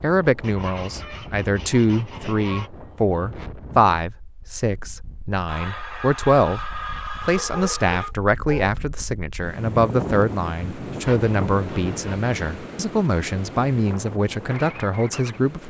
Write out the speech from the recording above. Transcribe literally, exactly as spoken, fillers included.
Arabic numerals, either two, three, four, five, six, nine, or twelve, placed on the staff directly after the signature and above the third line to show the number of beats in a measure. Physical motions by means of which a conductor holds his group of